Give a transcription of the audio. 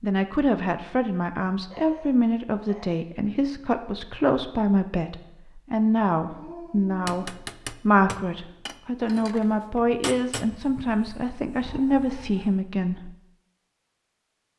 Then I could have had Fred in my arms every minute of the day, and his cot was close by my bed. And now, Margaret, I don't know where my boy is, and sometimes I think I shall never see him again.